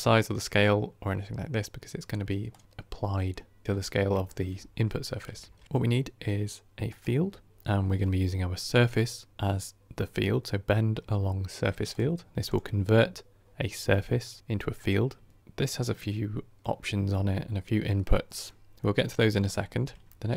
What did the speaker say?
size of the scale or anything like this, because it's going to be applied to the scale of the input surface. What we need is a field, and we're going to be using our surface as the field, so bend along surface field. This will convert a surface into a field. This has a few options on it and a few inputs. We'll get to those in a second. The